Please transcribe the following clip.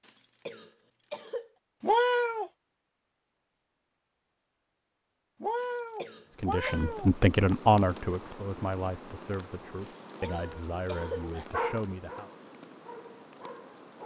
Condition, and think it an honor to expose my life to serve the troops, and I desire of you is to show me the house.